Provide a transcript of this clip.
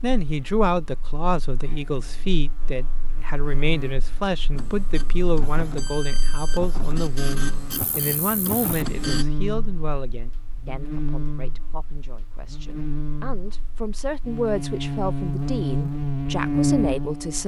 Then he drew out the claws of the eagle's feet that had remained in his flesh and put the peel of one of the golden apples on the wound, and in one moment it was healed and well again. Again upon the great Popenjoy question. And from certain words which fell from the Dean, Jack was enabled to